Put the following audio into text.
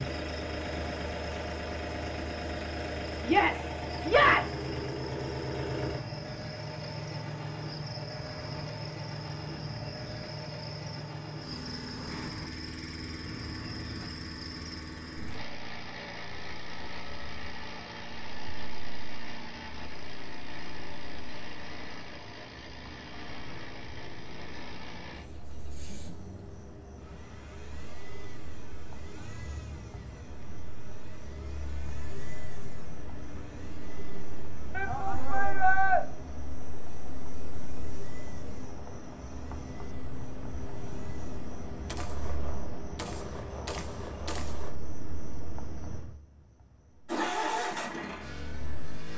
Yes! Yes!